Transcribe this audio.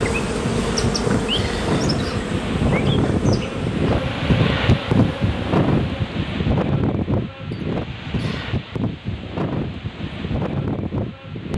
(no speech)